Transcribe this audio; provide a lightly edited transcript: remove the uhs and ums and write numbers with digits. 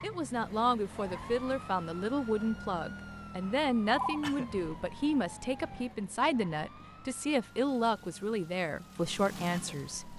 It was not long before the fiddler found the little wooden plug, and then nothing would do but he must take a peep inside the nut to see if ill luck was really there, with short answers.